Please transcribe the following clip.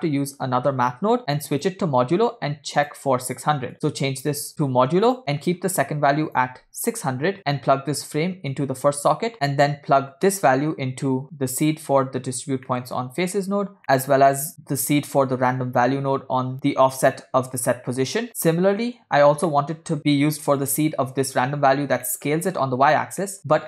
to use another math node and switch it to modulo and check for 600. So change this to modulo and keep the second value at 600 and plug this frame into the first socket, and then plug this value into the seed for the distribute points on faces node, as well as the seed for the random value node on the offset of the set position. Similarly, I also want it to be used for the seed of this random value that scales it on the y-axis, but